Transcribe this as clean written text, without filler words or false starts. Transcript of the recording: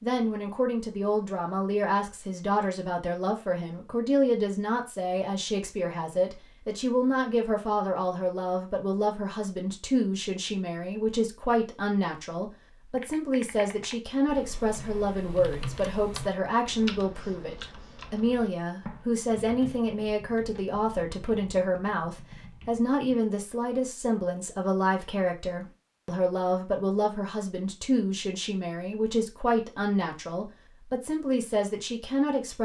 Then, when according to the old drama, Lear asks his daughters about their love for him, Cordelia does not say, as Shakespeare has it, that she will not give her father all her love, but will love her husband too should she marry, which is quite unnatural, but simply says that she cannot express her love in words, but hopes that her actions will prove it. Amelia, who says anything it may occur to the author to put into her mouth, has not even the slightest semblance of a live character. Her love, but will love her husband too should she marry, which is quite unnatural, but simply says that she cannot express